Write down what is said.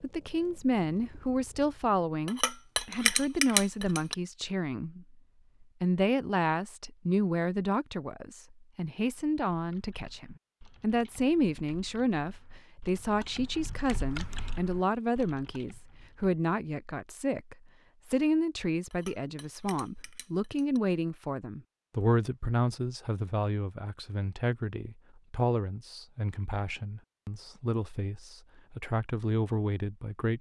But the king's men, who were still following, had heard the noise of the monkeys cheering, and they at last knew where the doctor was, and hastened on to catch him. And that same evening, sure enough, they saw Chi-Chi's cousin and a lot of other monkeys, who had not yet got sick, sitting in the trees by the edge of a swamp, looking and waiting for them. The words it pronounces have the value of acts of integrity, tolerance, and compassion. Little face, attractively overweighted by great